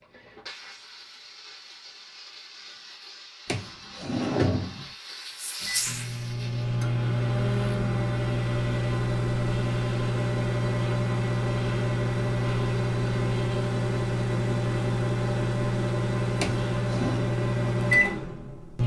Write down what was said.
(no speech)